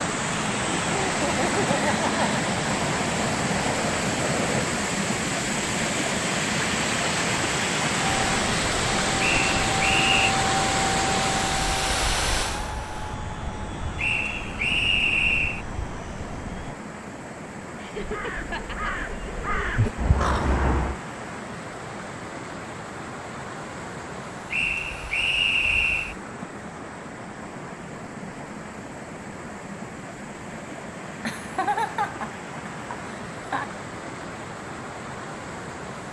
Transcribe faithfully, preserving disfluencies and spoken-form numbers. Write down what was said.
(no speech)